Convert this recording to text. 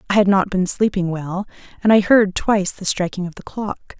I had not been sleeping well, and I heard twice the striking of the clock.